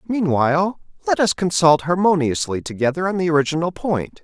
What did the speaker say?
Meanwhile, let us consult harmoniously together on the original point.